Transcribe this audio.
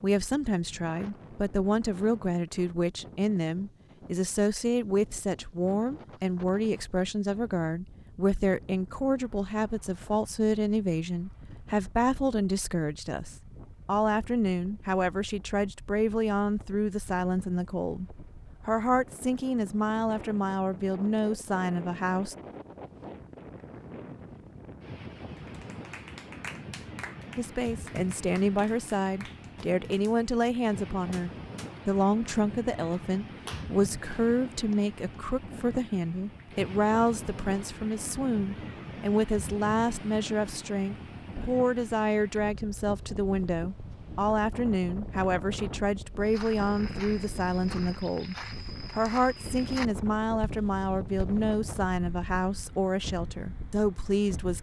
We have sometimes tried, but the want of real gratitude which, in them, is associated with such warm and wordy expressions of regard, with their incorrigible habits of falsehood and evasion, have baffled and discouraged us. All afternoon, however, she trudged bravely on through the silence and the cold, her heart sinking as mile after mile revealed no sign of a house. The space, and standing by her side, dared anyone to lay hands upon her. The long trunk of the elephant was curved to make a crook for the handle. It roused the prince from his swoon, and with his last measure of strength, poor Desire dragged himself to the window. All afternoon, however, she trudged bravely on through the silence and the cold, her heart sinking as mile after mile revealed no sign of a house or a shelter. So pleased was